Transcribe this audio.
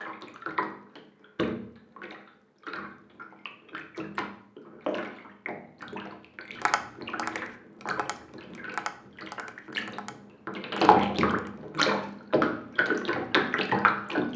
(no speech)